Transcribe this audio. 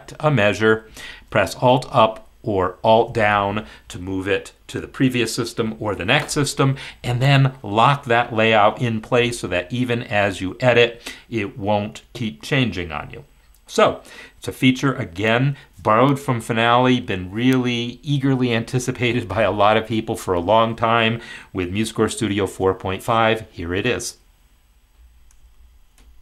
a measure, press Alt up or Alt down to move it to the previous system or the next system, and then lock that layout in place so that even as you edit, it won't keep changing on you. So it's a feature, again, borrowed from Finale, been really eagerly anticipated by a lot of people for a long time. With MuseScore Studio 4.5, here it is.